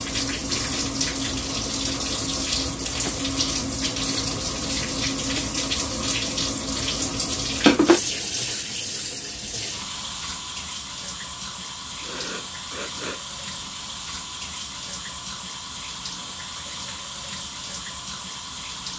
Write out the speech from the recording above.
(no speech)